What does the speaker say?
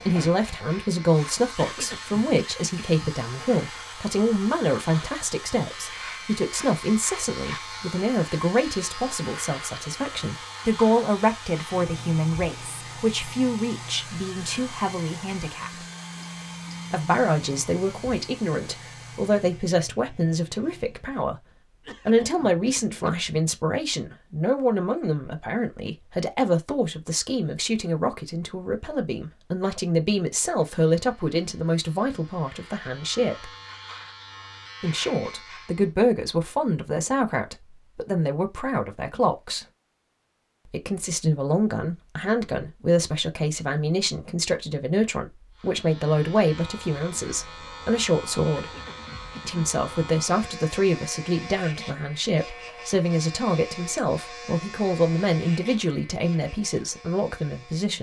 In his left hand was a gold snuff-box, from which, as he capered down the hill, cutting all manner of fantastic steps, he took snuff incessantly, with an air of the greatest possible self-satisfaction. The goal erected for the human race, which few reach, being too heavily handicapped. Of barrages they were quite ignorant, although they possessed weapons of terrific power, and until my recent flash of inspiration, no one among them, apparently, had ever thought of the scheme of shooting a rocket into a repeller beam, and letting the beam itself hurl it upward into the most vital part of the hand ship. In short, the good burghers were fond of their sauerkraut, but then they were proud of their clocks. It consisted of a long gun, a handgun, with a special case of ammunition constructed of inertron, which made the load weigh but a few ounces, and a short sword. He hit himself with this after the three of us had leaped down to the hand ship, serving as a target himself, while he called on the men individually to aim their pieces and lock them in position.